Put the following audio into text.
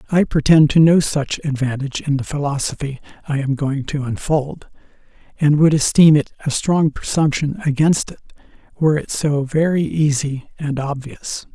I pretend to no such advantage in the philosophy I am going to unfold, and would esteem it a strong presumption against it, were it so very easy and obvious.